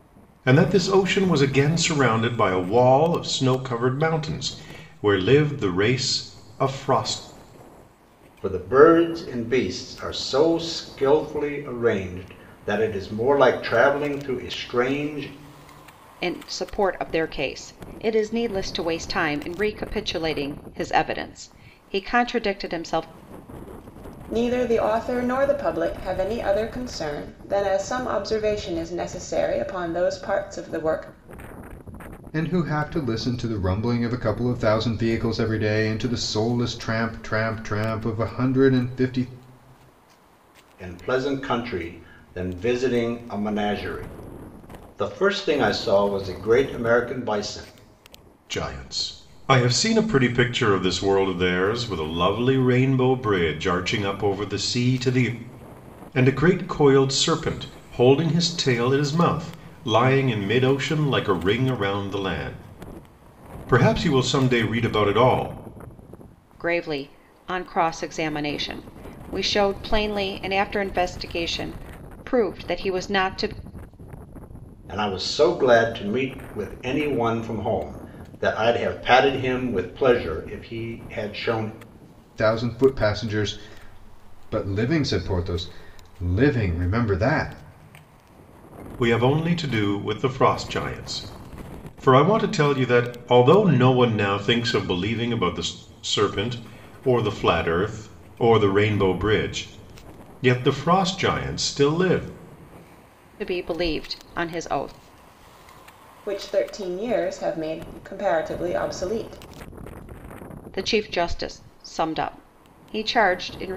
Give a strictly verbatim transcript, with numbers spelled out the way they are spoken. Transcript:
and that this ocean was again surrounded by a wall of snow-covered mountains, where lived the race of frost. For the birds and beasts are so skillfully arranged that it is more like traveling through a strange... In support of their case, it is needless to waste time in recapitulating his evidence. He contradicted himself. Neither the author nor the public have any other concern than as some observation is necessary upon those parts of the work, and who have to listen to the rumbling of a couple of thousand vehicles every day, and to the soulless tramp, tramp, tramp of a hundred and fifty in pleasant country than visiting a menagerie. The first thing I saw was a great American bison. Giants. I have seen a pretty picture of this world of theirs, with a lovely rainbow bridge arching up over the sea to the... and a great coiled serpent, holding his tail in his mouth, lying in mid-ocean like a ring around the land. Perhaps you will some day read about it all. Gravely, on cross-examination, we showed plainly, and after investigation, proved that he was not to... And I was so glad to meet with anyone from home that I'd have patted him with pleasure if he had shown... Thousand foot passengers. But living, said Porthos. Living, remember that. We have only to do with the frost giants. For I want to tell you that, although no one now thinks of believing about the serpent, or the flat earth, or the rainbow bridge, yet the frost giants still live. To be believed on his oath, which thirteen years have made comparatively obsolete. The Chief Justice summed up. He charged in